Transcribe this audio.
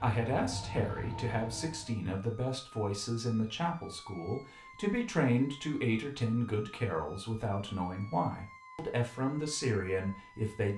I had asked Harry to have 16 of the best voices in the chapel school to be trained to 8 or 10 good carols without knowing why. Ephraim the Syrian if they